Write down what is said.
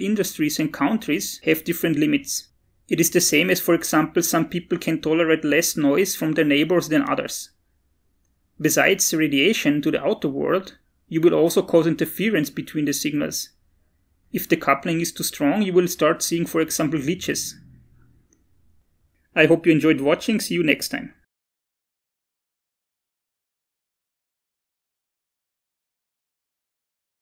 industries and countries have different limits. It is the same as, for example, some people can tolerate less noise from their neighbors than others. Besides radiation to the outer world, you will also cause interference between the signals. If the coupling is too strong, you will start seeing, for example, glitches. I hope you enjoyed watching. See you next time.